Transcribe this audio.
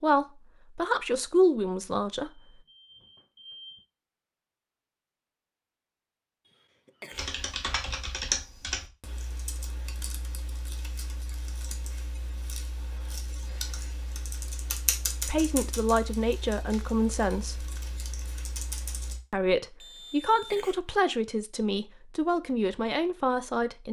Well, perhaps your schoolroom was larger. Patent to the light of nature and common sense. Harriet, you can't think what a pleasure it is to me to welcome you at my own fireside in